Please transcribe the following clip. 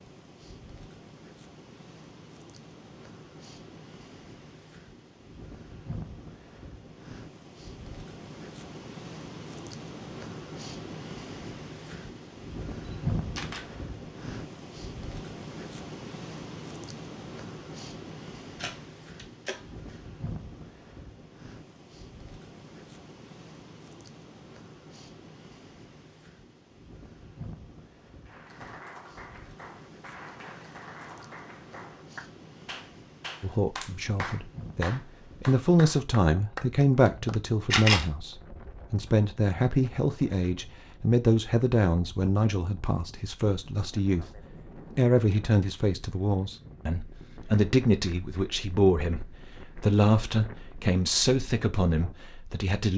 Hawke from Sharford. Then, in the fullness of time, they came back to the Tilford Manor House, and spent their happy, healthy age amid those heather downs where Nigel had passed his first lusty youth, ere ever he turned his face to the wars. And the dignity with which he bore him, the laughter came so thick upon him that he had to